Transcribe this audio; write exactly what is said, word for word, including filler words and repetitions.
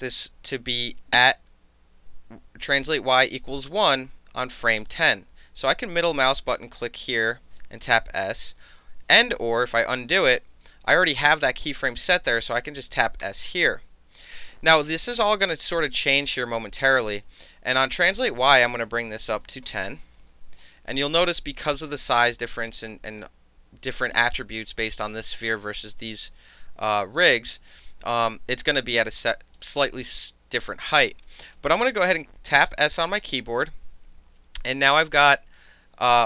this to be at translate y equals one on frame ten. So I can middle mouse button click here and tap S, and or if I undo it, I already have that keyframe set there, so I can just tap S here. Now this is all going to sort of change here momentarily, and on translate Y I'm going to bring this up to ten, and you'll notice because of the size difference and, and different attributes based on this sphere versus these uh, rigs, um, it's going to be at a set, slightly different height. But I'm going to go ahead and tap S on my keyboard, and now I've got uh,